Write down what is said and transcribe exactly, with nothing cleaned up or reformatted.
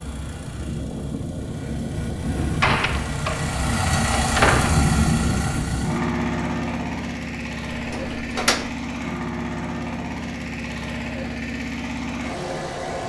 (no speech)